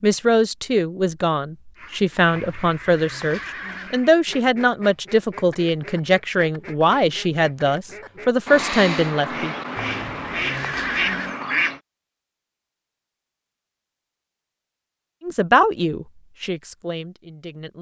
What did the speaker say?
Miss Rose, too, was gone, she found upon further search, and though she had not much difficulty in conjecturing why she had thus, for the first time, been left behind. "Things about you!" she exclaimed indignantly.